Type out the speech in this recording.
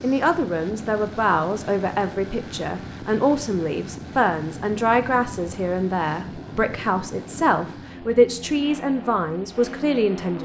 In the other rooms there were boughs over every picture, and autumn leaves, ferns, and dry grasses here and there. Brick House itself, with its trees and vines, was clearly intended